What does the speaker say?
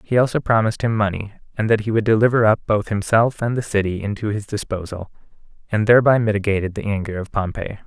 He also promised him money, and that he would deliver up both himself and the city into his disposal, and thereby mitigated the anger of Pompey.